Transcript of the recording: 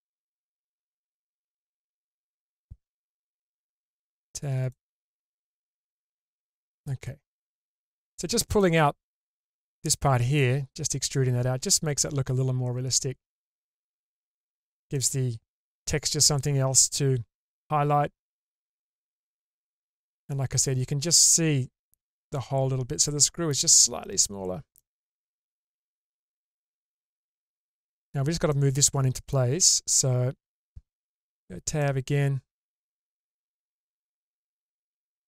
Tab. Okay. So just pulling out this part here, just extruding that out, just makes it look a little more realistic. Gives the texture something else to highlight. And like I said, you can just see the whole little bit. So the screw is just slightly smaller. Now we've just got to move this one into place. So go tab again.